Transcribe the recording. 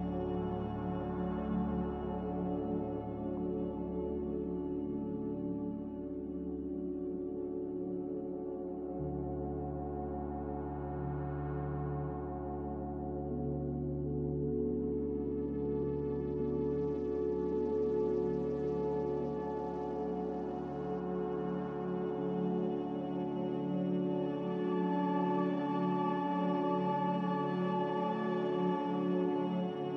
(no speech)